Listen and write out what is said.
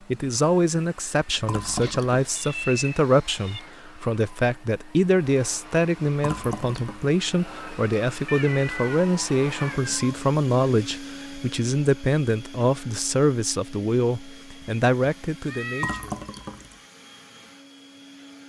It is always an exception if such a life suffers interruption from the fact that either the aesthetic demand for contemplation or the ethical demand for renunciation proceed from a knowledge which is independent of the service of the will and directed to the nature